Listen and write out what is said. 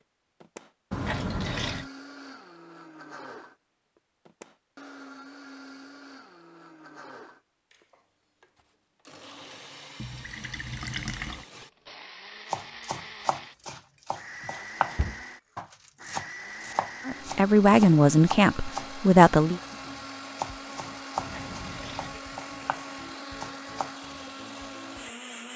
Every wagon was in camp, without the least.